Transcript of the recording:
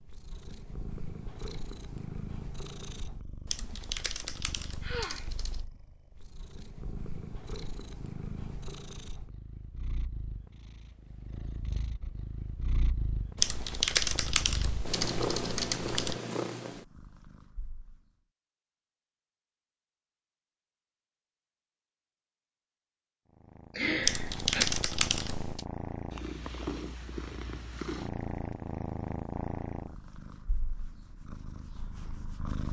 (no speech)